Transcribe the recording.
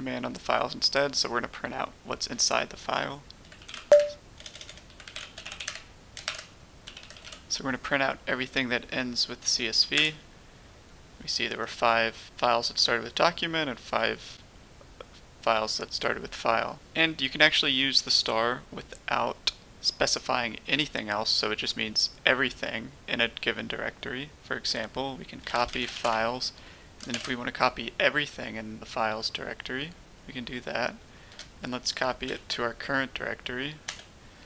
command on the files instead, so we're going to print out what's inside the file. So we're going to print out everything that ends with CSV. We see there were 5 files that started with document and 5 files that started with file. And you can actually use the star without specifying anything else, so it just means everything in a given directory. For example, we can copy files, and then if we want to copy everything in the files directory, we can do that. And let's copy it to our current directory.